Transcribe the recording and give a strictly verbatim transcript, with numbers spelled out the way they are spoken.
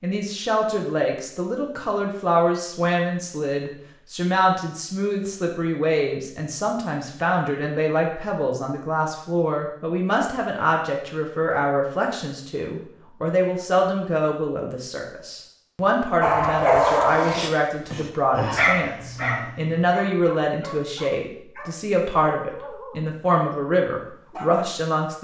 In these sheltered lakes, the little colored flowers swam and slid, surmounted smooth, slippery waves, and sometimes foundered and lay like pebbles on the glass floor. But we must have an object to refer our reflections to, or they will seldom go below the surface. In one part of the meadows your eye was directed to the broad expanse. In another you were led into a shade, to see a part of it, in the form of a river, rushed amongst the